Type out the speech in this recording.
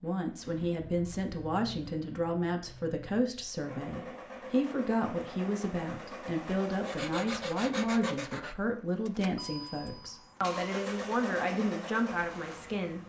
Once when he had been sent to Washington to draw maps for the Coast Survey, he forgot what he was about and filled up the nice white margins with pert little dancing folks. Oh, that it is a wonder I didn't jump out of my skin.